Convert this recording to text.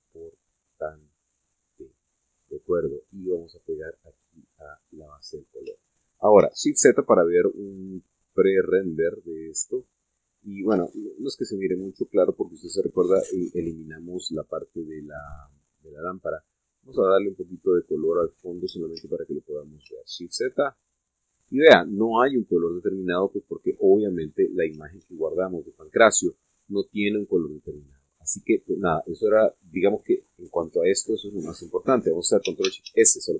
importante. ¿De acuerdo? Y vamos a pegar aquí a la base del color. Ahora, Shift Z para ver un pre-render de esto. Y bueno, no es que se mire mucho claro porque usted se recuerda, eliminamos la parte de la lámpara. Vamos a darle un poquito de color al fondo solamente para que lo podamos ver. Shift Z. Y vean, no hay un color determinado pues porque obviamente la imagen que guardamos de Pancracio no tiene un color determinado. Así que pues nada, eso era, digamos que en cuanto a esto, eso es lo más importante. Vamos a hacer Control Shift S solo